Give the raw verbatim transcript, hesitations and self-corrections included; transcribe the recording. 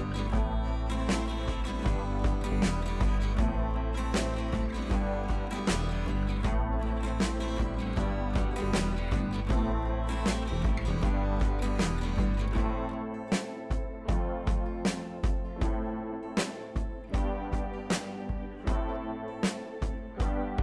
(no speech)